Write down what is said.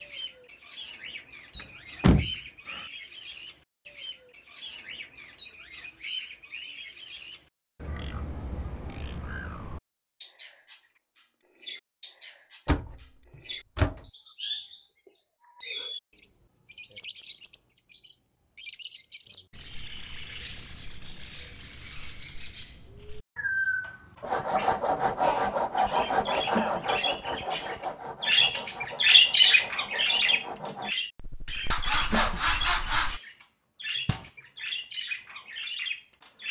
(no speech)